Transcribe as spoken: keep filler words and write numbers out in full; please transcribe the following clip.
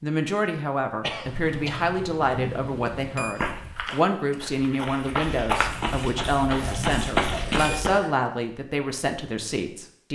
The majority, however, appeared to be highly delighted over what they heard. One group standing near one of the windows, of which Eleanor was the center, laughed so loudly that they were sent to their seats.